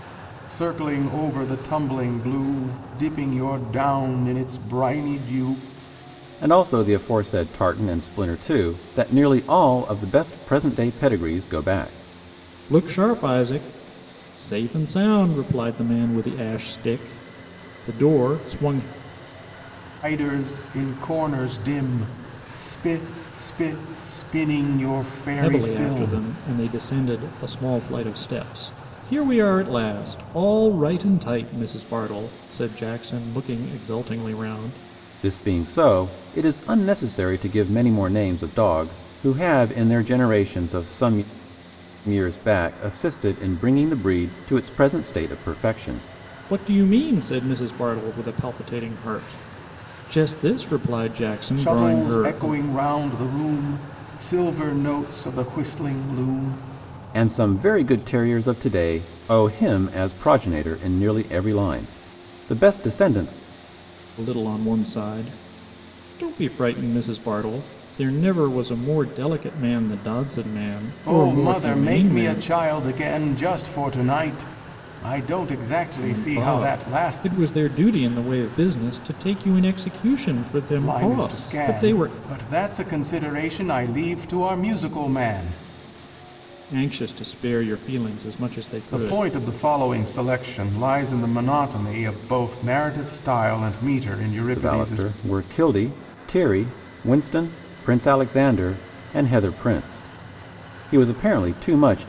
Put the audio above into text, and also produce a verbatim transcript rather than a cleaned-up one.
circling over the tumbling blue, dipping your down in its briny dew. And also the aforesaid Tartan and Splinter two, that nearly all of the best present-day pedigrees go back. Look sharp, Isaac. Safe and sound, replied the man with the ash stick. The door swung. Hiders in corners dim, spit, spit, spinning your fairy heavily film. After them, and they descended a small flight of steps. Here we are at last, all right and tight, Missus Bartle, said Jackson, looking exultingly round. This being so, it is unnecessary to give many more names of dogs who have in their generations of some years back assisted in bringing the breed to its present state of perfection. What do you mean? Said Missus Bartle with a palpitating heart. Just this, replied Jackson, drawing her... echoing round the room, silver notes of the whistling loom. And some very good terriers of today owe him as progenitor in nearly every line. The best descendants... A little on one side. Don't be frightened, Missus Bartle. There never was a more delicate man than Dodson man. Oh, mother, make me a child again just for tonight. I don't exactly see how that last... It was their duty in the way of business to take you in execution for them costs, but they were... But that's a consideration I leave to our musical man. Anxious to spare your feelings as much as they could. The point of the following selection lies in the monotony of both narrative style and meter in Euripides' The were Kildee, Terry, Winston, Prince Alexander, and Heather Prince. He was apparently too much